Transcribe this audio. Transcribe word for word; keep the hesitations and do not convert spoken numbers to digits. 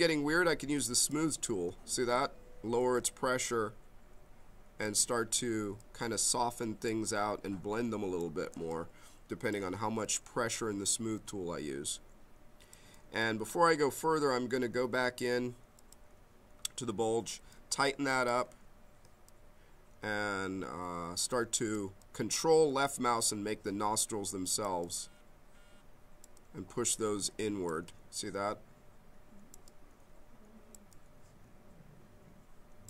getting weird, I can use the smooth tool. See that? Lower its pressure and start to kind of soften things out and blend them a little bit more, depending on how much pressure in the smooth tool I use. And before I go further, I'm going to go back in to the bulge, tighten that up, and uh, start to control left mouse and make the nostrils themselves and push those inward. See that?